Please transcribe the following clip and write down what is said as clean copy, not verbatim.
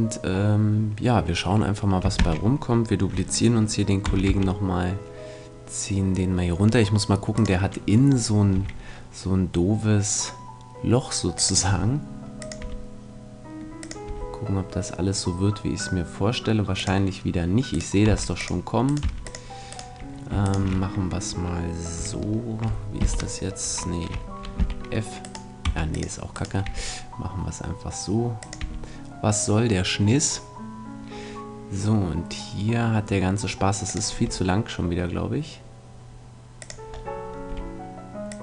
Und ja, wir schauen einfach mal, was bei rumkommt. Wir duplizieren uns hier den Kollegen nochmal, ziehen den mal hier runter. Ich muss mal gucken, der hat innen so ein doofes Loch sozusagen. Gucken, ob das alles so wird, wie ich es mir vorstelle. Wahrscheinlich wieder nicht. Ich sehe das doch schon kommen. Machen wir es mal so. Wie ist das jetzt? Nee. F. Ja, nee, ist auch kacke. Machen wir es einfach so. Was soll der Schniss? So, und hier hat der ganze Spaß. Das ist viel zu lang schon wieder, glaube ich.